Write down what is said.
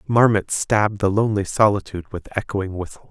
Marmot stabbed the lonely solitude with echoing whistle.